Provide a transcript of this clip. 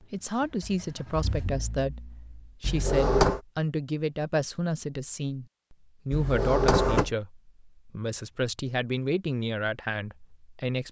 It's hard to see such a prospect as that, she said, and to give it up as soon as it is seen. Knew her daughter's nature. Mrs. Presty had been waiting near at hand,